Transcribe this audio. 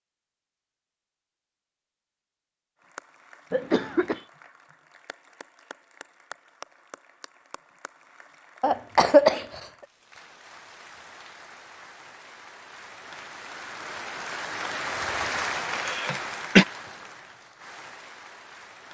(no speech)